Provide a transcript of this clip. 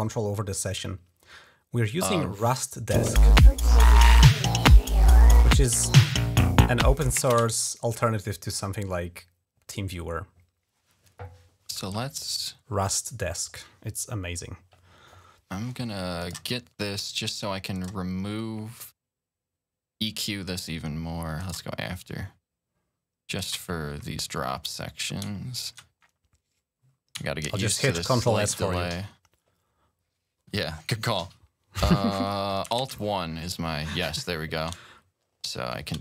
control over the session. We're using Rust Desk, which is an open source alternative to something like TeamViewer. So let's... Rust Desk. It's amazing. I'm gonna get this just so I can remove, EQ this even more. Let's go after. Just for these drop sections. I gotta get used to this slight delay. Yeah, good call. Alt 1 is my, yes, there we go. So I can